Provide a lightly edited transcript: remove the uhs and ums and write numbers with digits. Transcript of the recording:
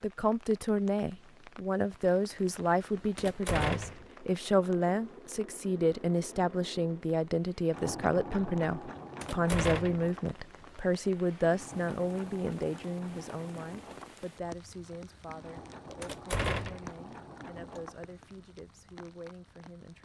The Comte de Tournai, one of those whose life would be jeopardized if Chauvelin succeeded in establishing the identity of the Scarlet Pimpernel upon his every movement. Percy would thus not only be endangering his own life, but that of Suzanne's father, old Comte de Tournai, and of those other fugitives who were waiting for him in